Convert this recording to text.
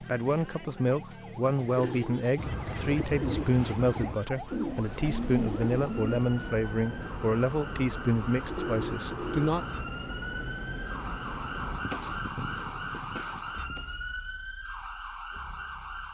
Add 1 cup of milk, 1 well-beaten egg, 3 tablespoons of melted butter, and a teaspoon of vanilla or lemon flavoring, or a level teaspoon of mixed spices. Do not